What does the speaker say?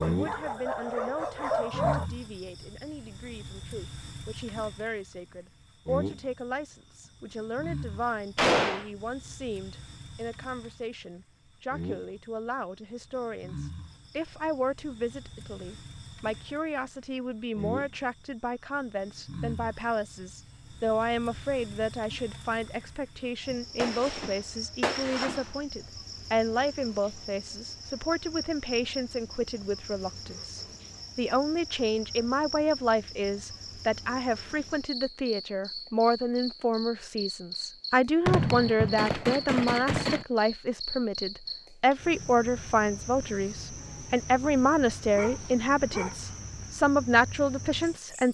One would have been under no temptation to deviate in any degree from truth, which he held very sacred, or to take a license, which a learned divine told me he once seemed, in a conversation, jocularly to allow to historians. If I were to visit Italy, my curiosity would be more attracted by convents than by palaces, though I am afraid that I should find expectation in both places equally disappointed, and life in both places supported with impatience and quitted with reluctance. The only change in my way of life is that I have frequented the theatre more than in former seasons. I do not wonder that where the monastic life is permitted, every order finds votaries, and every monastery inhabitants, some of natural deficience and